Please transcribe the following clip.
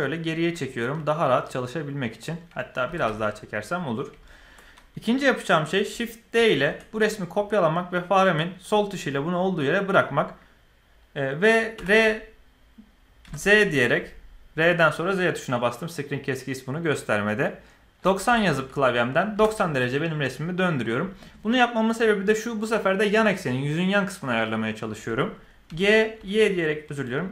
Şöyle geriye çekiyorum daha rahat çalışabilmek için. Hatta biraz daha çekersem olur. İkinci yapacağım şey Shift D ile bu resmi kopyalamak ve faremin sol tuşuyla bunu olduğu yere bırakmak. Ve Z diyerek R'den sonra Z tuşuna bastım. Screen Cascade bunu göstermedi. 90 yazıp klavyemden 90 derece benim resmimi döndürüyorum. Bunu yapmamın sebebi de şu: bu sefer de yan eksenin yüzün yan kısmını ayarlamaya çalışıyorum. G, Y diyerek özür diliyorum.